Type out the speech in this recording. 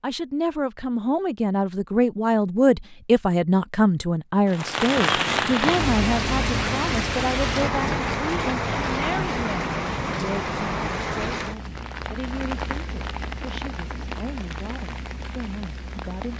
I should never have come home again out of the great wild wood if I had not come to an iron stove, to whom I have had to promise that I would go back to Cleveland and marry him. Meg thought it so funny that he nearly fainted, for she was his only daughter. Then he got into